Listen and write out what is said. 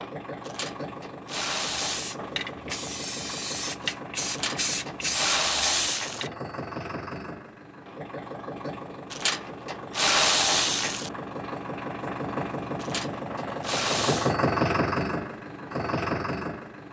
(no speech)